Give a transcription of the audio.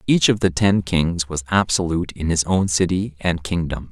Each of the 10 kings was absolute in his own city and kingdom.